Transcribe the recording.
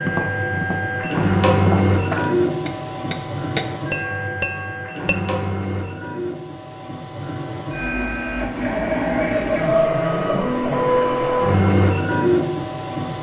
(no speech)